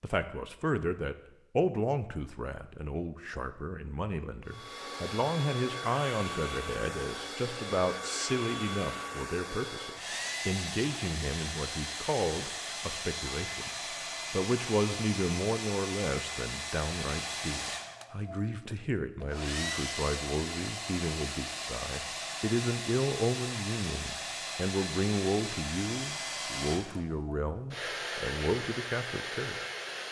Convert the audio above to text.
The fact was further that Old Longtooth Rat, an old sharper and moneylender, had long had his eye on Featherhead as just about silly enough for their purposes, engaging him in what he called a speculation, but which was neither more nor less than downright stealing. "I grieve to hear it, my liege," replied Wolsey, heaving a deep sigh. "It is an ill-omened union, and will bring woe to you, woe to your realm, and woe to the Catholic Church."